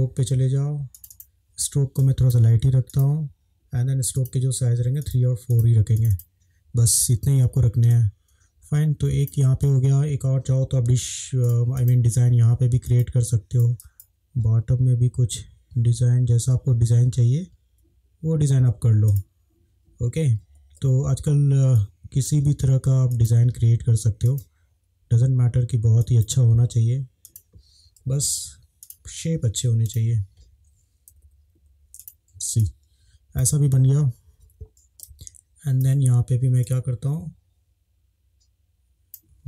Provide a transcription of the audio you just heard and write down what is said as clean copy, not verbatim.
Stroke पे चले जाओ, स्ट्रोक को मैं थोड़ा सा लाइट ही रखता हूँ एंड देन स्ट्रोक के जो साइज़ रहेंगे 3 और 4 ही रखेंगे, बस इतने ही आपको रखने हैं। फाइन, तो एक यहाँ पे हो गया। एक और चाहो तो आप डिज़ाइन यहाँ पे भी क्रिएट कर सकते हो। बॉटम में भी कुछ डिज़ाइन, जैसा आपको डिज़ाइन चाहिए वो डिज़ाइन आप कर लो। ओके, तो आजकल किसी भी तरह का आप डिज़ाइन क्रिएट कर सकते हो, डजेंट मैटर कि बहुत ही अच्छा होना चाहिए, बस शेप अच्छे होने चाहिए। सी ऐसा भी बन गया। एंड देन यहाँ पे भी मैं क्या करता हूँ,